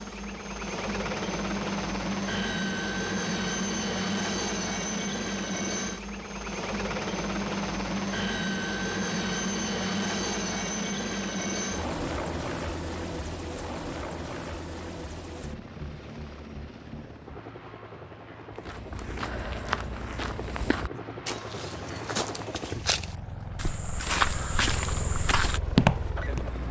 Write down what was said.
(no speech)